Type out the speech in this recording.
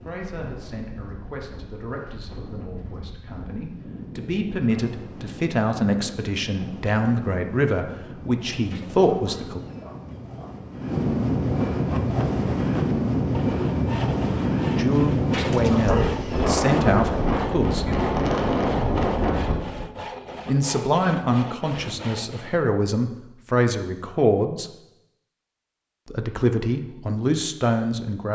Fraser had sent a request to the directors of the North West Company to be permitted to fit out an expedition down the Great River, which he thought was the Jules Quesnel sent out Coulson. In sublime unconsciousness of heroism, Fraser records a declivity on loose stones and gravel